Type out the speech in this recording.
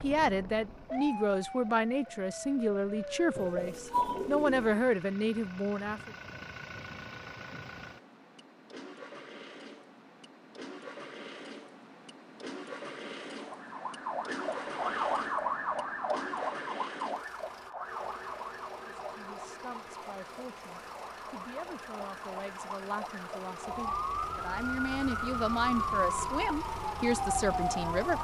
He added that Negroes were by nature a singularly cheerful race. No one ever heard of a native-born African. Could be ever thrown off the legs of a Latin philosophy. But I'm your man if you've a mind for a swim. Here's the Serpentine River.